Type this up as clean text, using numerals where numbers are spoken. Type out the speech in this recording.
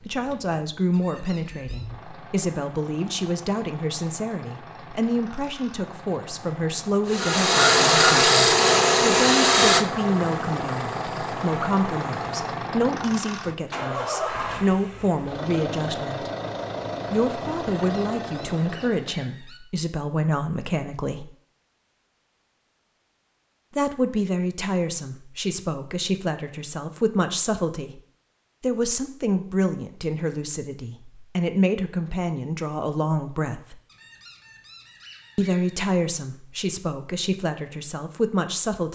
The child's eyes grew more penetrating. Isabel believed she was doubting her sincerity, and the impression took force from her slowly demonstrating her. But then there could be no convenement, no compromise, no easy forgetfulness, no formal readjustment. "Your father would like you to encourage him," Isabel went on mechanically. "That would be very tiresome," she spoke, as she flattered herself, with much subtlety. There was something brilliant in her lucidity, and it made her companion draw a long breath. "Very tiresome," she spoke, as she flattered herself, with much subtlety.